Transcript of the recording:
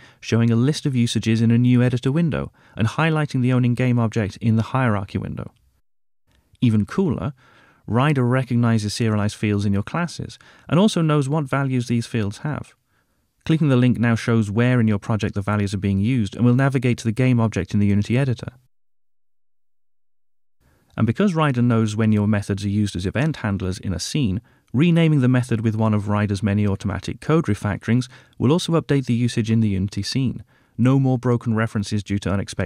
showing a list of usages in a new editor window and highlighting the owning game object in the hierarchy window. Even cooler, Rider recognizes serialized fields in your classes and also knows what values these fields have. Clicking the link now shows where in your project the values are being used and will navigate to the game object in the Unity editor. And because Rider knows when your methods are used as event handlers in a scene, renaming the method with one of Rider's many automatic code refactorings will also update the usage in the Unity scene. No more broken references due to unexpected